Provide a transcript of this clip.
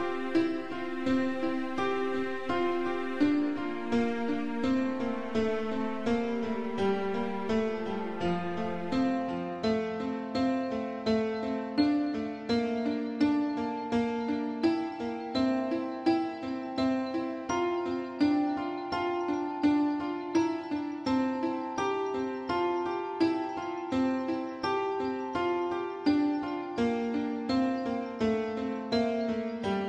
(no speech)